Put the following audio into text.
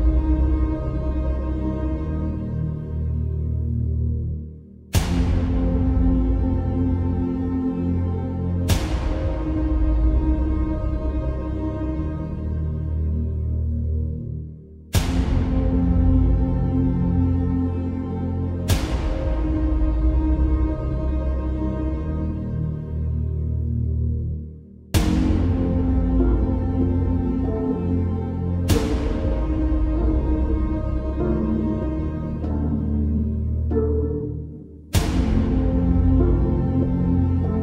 (no speech)